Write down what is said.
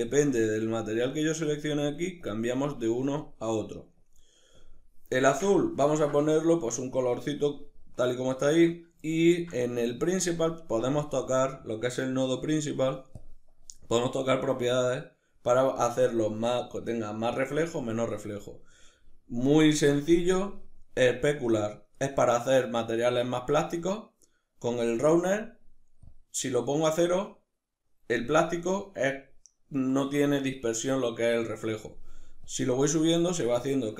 Depende del material que yo seleccione aquí, cambiamos de uno a otro. El azul vamos a ponerlo pues un colorcito tal y como está ahí, y en el principal podemos tocar lo que es el nodo principal, podemos tocar propiedades para hacerlo más, que tenga más reflejo o menos reflejo. Muy sencillo, especular es para hacer materiales más plásticos. Con el roughness, si lo pongo a 0, el plástico no tiene dispersión lo que es el reflejo. Si lo voy subiendo se va haciendo